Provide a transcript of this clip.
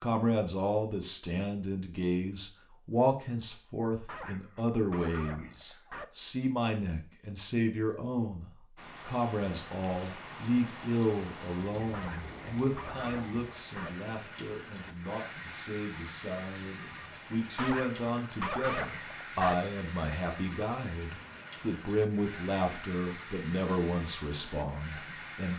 Comrades all that stand and gaze, walk henceforth in other ways. See my neck and save your own. Comrades all, leave ill alone, and with kind looks and laughter and naught to say beside, we two went on together, I and my happy guide, that brim with laughter but never once respond, and